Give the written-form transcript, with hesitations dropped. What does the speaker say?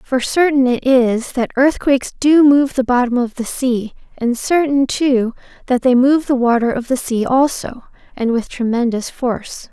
For certain it is that earthquakes do move the bottom of the sea, and certain, too, that they move the water of the sea also, and with tremendous force.